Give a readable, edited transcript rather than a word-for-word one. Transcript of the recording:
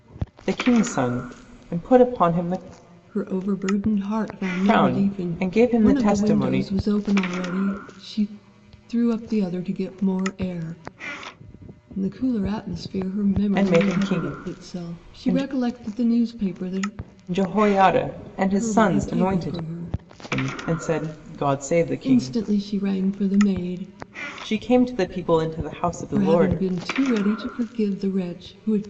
the king's son, and put upon him her overburdened heart found no relief, and gave him the testimony. One of the windows was open already. She threw up the other to get more air. In the cooler atmosphere, her memory recovered itself. She recollected the newspaper that Jehoiada and his sons anointed him, and said, God save the king. Instantly she rang for the maid. She came to the people into the house of the Lord. For having been too ready to forgive the wretch who had